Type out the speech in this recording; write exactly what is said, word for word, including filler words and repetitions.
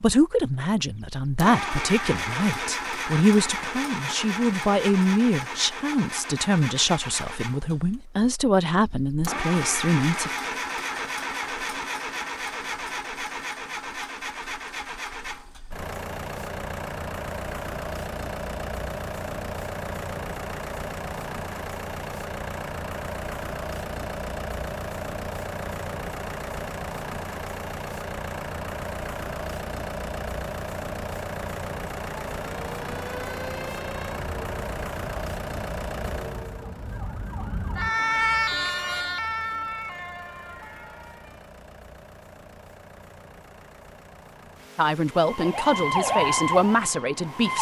But who could imagine that on that particular night, when he was to come, she would by a mere chance determine to shut herself in with her women? As to what happened in this place three nights ago, tyrant whelp and cudgelled his face into a macerated beef